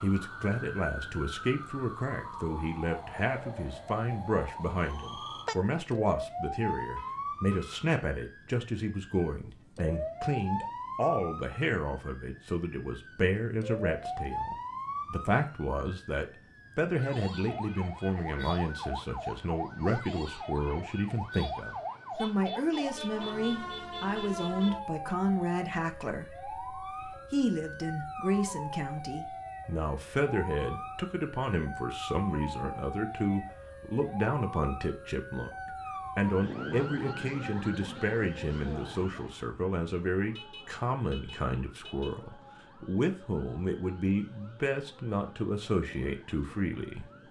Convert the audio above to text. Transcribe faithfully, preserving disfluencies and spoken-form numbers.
He was glad at last to escape through a crack, though he left half of his fine brush behind him. For Master Wasp, the terrier, made a snap at it just as he was going, and cleaned all the hair off of it so that it was bare as a rat's tail. The fact was that Featherhead had lately been forming alliances such as no reputable squirrel should even think of. From my earliest memory, I was owned by Conrad Hackler. He lived in Grayson County. Now Featherhead took it upon him for some reason or other to look down upon Tip Chipmunk, and on every occasion to disparage him in the social circle as a very common kind of squirrel, with whom it would be best not to associate too freely.